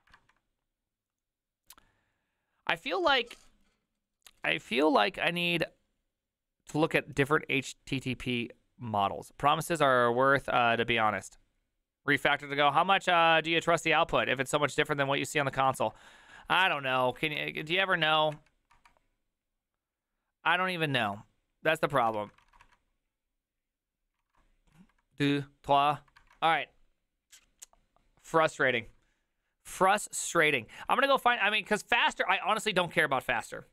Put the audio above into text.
I feel like I need to look at different HTTP models. Promises are worth, to be honest. Refactor to go. How much do you trust the output if it's so much different than what you see on the console? I don't know. Do you ever know? I don't even know. That's the problem. 2, 3. All right. Frustrating. I'm gonna go find. I mean, because faster. I honestly don't care about faster.